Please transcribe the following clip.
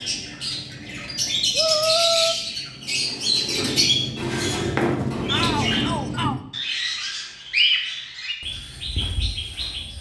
(no speech)